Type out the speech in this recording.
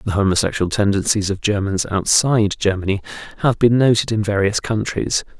The homosexual tendencies of Germans outside Germany have been noted in various countries,